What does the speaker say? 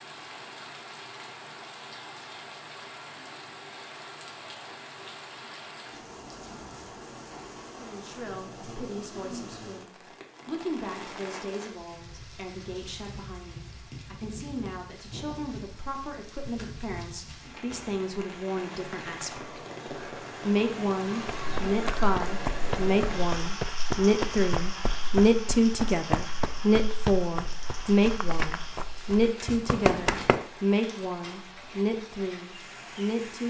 Shrill, piteous voice of school. Looking back to those days of old, ere the gate shut behind me, I can see now that to children with the proper equipment of parents, these things would have worn a different aspect. Make 1, knit 5, make 1, knit 3, knit 2 together, knit 4, make 1, knit 2 together, make 1, knit 3, knit 2